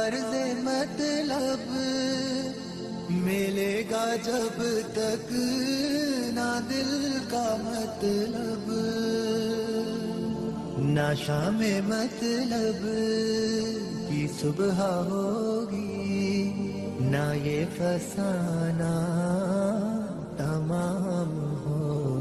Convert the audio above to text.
अर्ज़े मतलब मिलेगा जब तक ना दिल का मतलब, ना शाम मतलब की सुबह होगी, ना ये फसाना तमाम हो।